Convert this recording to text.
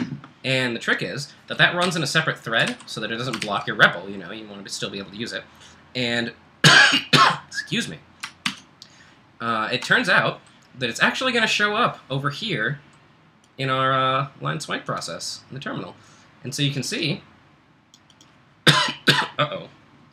And the trick is that that runs in a separate thread so that it doesn't block your REPL, you know, you want to still be able to use it. And, excuse me, it turns out that it's actually going to show up over here in our line swipe process in the terminal. And so you can see, uh-oh,